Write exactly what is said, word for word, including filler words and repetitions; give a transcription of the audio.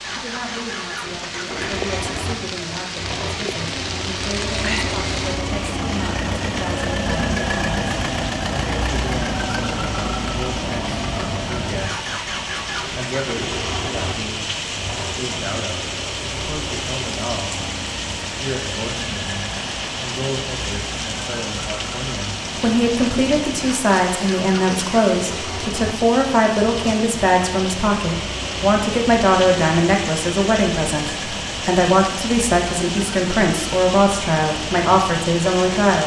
When he had completed the two sides and the M and M's closed, he took four or five little canvas bags from his pocket. I wanted to give my daughter a diamond necklace as a wedding present, and I wanted to be set as an Eastern prince or a Rothschild might offer to his only child.